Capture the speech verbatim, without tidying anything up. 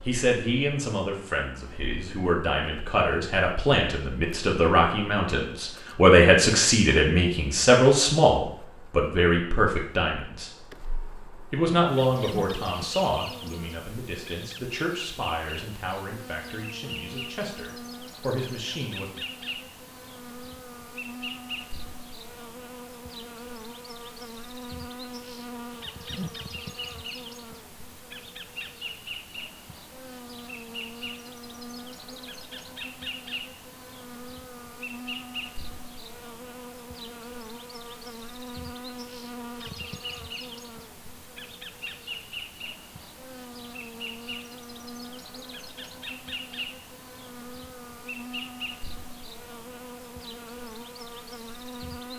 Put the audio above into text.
He said he and some other friends of his, who were diamond cutters, had a plant in the midst of the Rocky Mountains, where they had succeeded in making several small, but very perfect diamonds. It was not long before Tom saw, looming up in the distance, the church spires and towering factory chimneys of Chester, for his machine was...